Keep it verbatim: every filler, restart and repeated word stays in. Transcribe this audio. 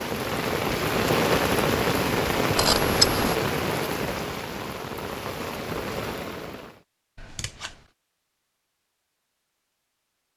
(no speech)